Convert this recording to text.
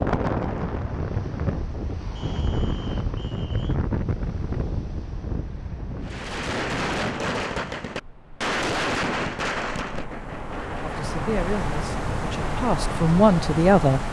After severe illness, Richard passed from one to the other.